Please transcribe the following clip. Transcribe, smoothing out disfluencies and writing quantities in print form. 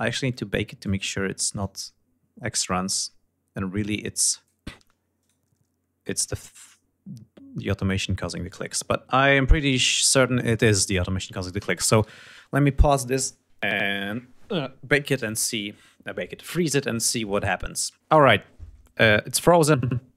I actually need to bake it to make sure it's not X runs, and really it's the automation causing the clicks. But I am pretty certain it is the automation causing the clicks. So let me pause this and bake it and see. Bake it, freeze it and see what happens. All right, it's frozen.